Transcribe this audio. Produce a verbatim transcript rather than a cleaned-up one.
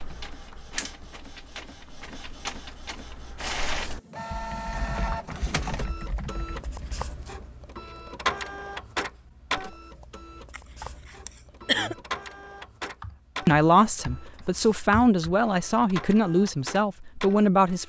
I lost him, but so found as well I saw he could not lose himself, but went about his